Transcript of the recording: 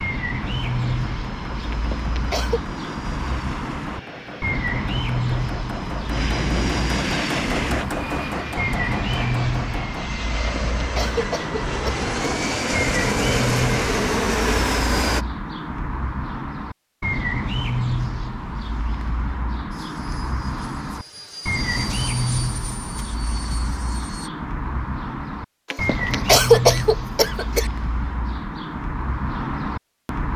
(no speech)